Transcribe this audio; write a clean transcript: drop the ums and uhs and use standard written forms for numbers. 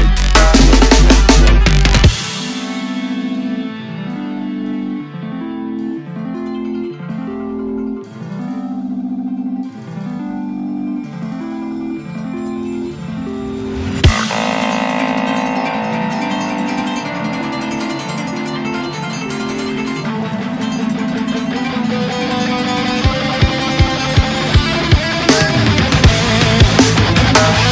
(no speech)